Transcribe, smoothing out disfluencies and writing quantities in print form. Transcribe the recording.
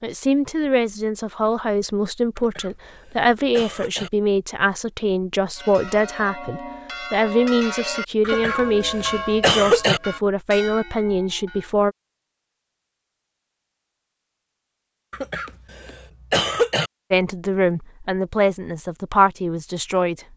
It seemed to the residents of Hull House most important that every effort should be made to ascertain just what did happen, that every means of securing information should be exhausted before a final opinion should be formed. Entered the room, and the pleasantness of the party was destroyed.